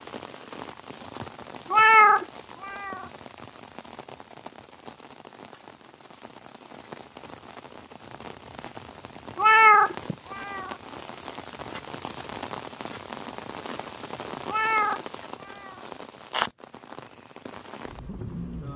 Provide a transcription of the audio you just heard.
(no speech)